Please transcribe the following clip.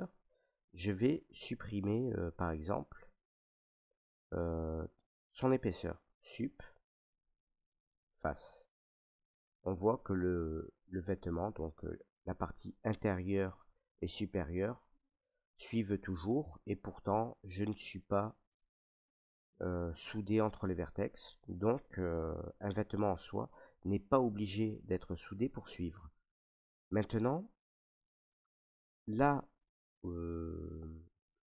je vais supprimer par exemple son épaisseur. Sup face. On voit que le vêtement, donc la partie intérieure et supérieure, suivent toujours, et pourtant je ne suis pas soudé entre les vertex. Donc un vêtement en soi n'est pas obligé d'être soudé pour suivre. Maintenant, là